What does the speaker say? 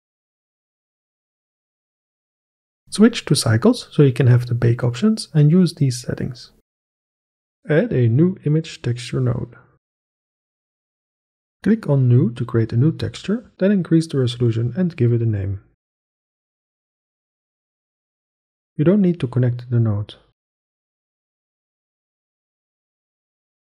Switch to cycles so you can have the bake options and use these settings. Add a new image texture node. Click on New to create a new texture, then increase the resolution and give it a name. You don't need to connect the node.